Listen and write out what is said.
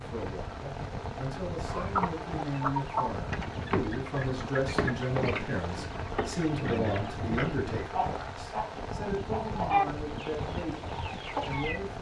for a while, until a sudden-looking man in the corner, who, from his dress and general appearance, seemed to belong to the undertaker class, said it put him on with a dead baby, and the other